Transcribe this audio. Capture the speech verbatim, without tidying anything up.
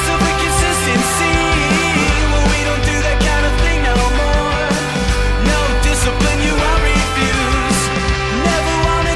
(no speech)